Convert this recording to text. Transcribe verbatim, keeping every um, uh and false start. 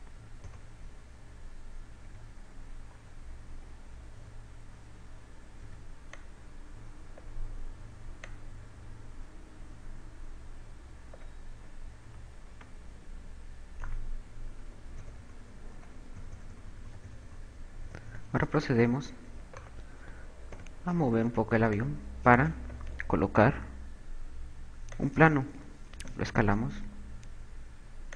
Ahora procedemos a mover un poco el avión para colocar un plano. Lo escalamos